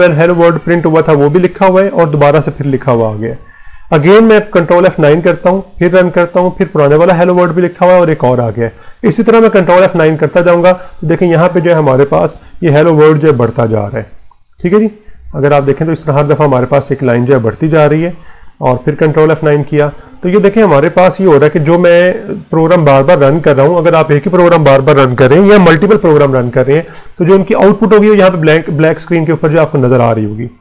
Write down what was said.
पर hello world print हुआ था वो भी लिखा हुआ है और दोबारा से फिर लिखा हुआ आ गया। अगेन मैं कंट्रोल F9 करता हूँ, फिर रन करता हूँ, फिर पुराने वाला हेलो वर्ल्ड भी लिखा हुआ है और एक और आ गया। इसी तरह मैं कंट्रोल F9 करता जाऊंगा तो देखें यहाँ पे जो है हमारे पास ये हेलो वर्ल्ड जो है बढ़ता जा रहा है। ठीक है जी, अगर आप देखें तो इस तरह हर दफ़ा हमारे पास एक लाइन जो है बढ़ती जा रही है और फिर कंट्रोल F9 किया तो ये देखें हमारे पास ये हो रहा है कि जो मैं प्रोग्राम बार बार रन कर रहा हूँ, अगर आप एक ही प्रोग्राम बार बार रन कर रहे हैं या मल्टीपल प्रोग्राम रन कर रहे हैं तो जो उनकी आउटपुट होगी वो यहाँ पे ब्लैक स्क्रीन के ऊपर जो आपको नजर आ रही होगी।